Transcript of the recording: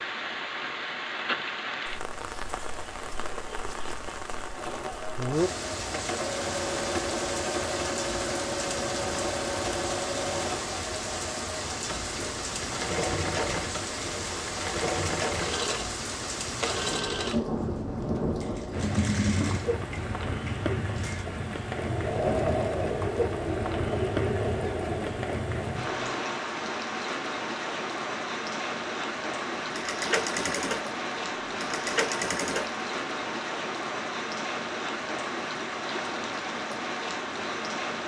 (no speech)